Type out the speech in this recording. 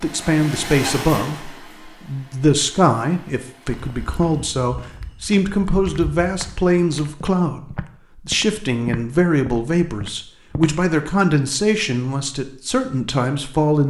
expand the space above. The sky, if it could be called so, seemed composed of vast plains of cloud, shifting and variable vapors, which by their condensation must at certain times fall in